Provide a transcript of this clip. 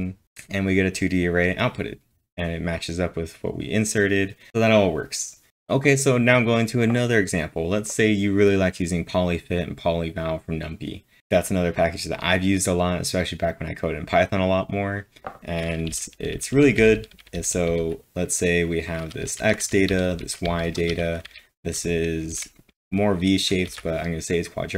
and we get a 2D array outputted, and it matches up with what we inserted. So that all works. Okay, so now going to another example. Let's say you really like using polyfit and polyval from NumPy. That's another package that I've used a lot, especially back when I coded in Python a lot more, and it's really good. And so let's say we have this X data, this Y data. This is more V shapes, but I'm going to say it's quadratic.